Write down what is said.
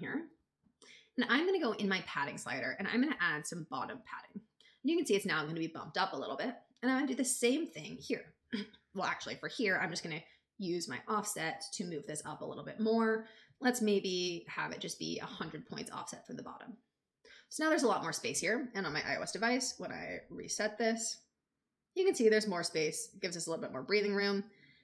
here. And I'm going to go in my padding slider and I'm going to add some bottom padding. And you can see it's now going to be bumped up a little bit. And I'm going to do the same thing here. Well, actually for here, I'm just going to use my offset to move this up a little bit more. Let's maybe have it just be 100 points offset from the bottom. So now there's a lot more space here. And on my iOS device, when I reset this, you can see there's more space. It gives us a little bit more breathing room.